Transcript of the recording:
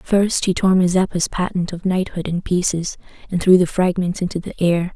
First he tore Mazeppa's patent of knighthood in pieces and threw the fragments into the air.